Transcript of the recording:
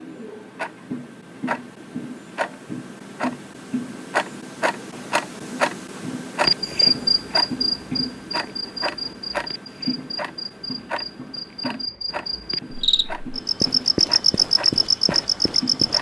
(no speech)